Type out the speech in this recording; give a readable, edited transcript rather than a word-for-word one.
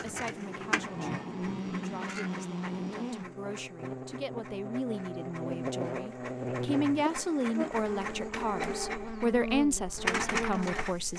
Aside from a casual trade, who dropped in as they had to go to the grocery to get what they really needed in the way of jewelry, came in gasoline or electric cars, where their ancestors had come with horses